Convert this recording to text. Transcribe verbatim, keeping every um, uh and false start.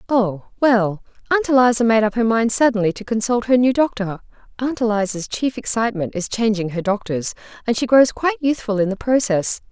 Oh, well, Aunt Eliza made up her mind suddenly to consult her new doctor. Aunt Eliza's chief excitement is changing her doctors, and she grows quite youthful in the process.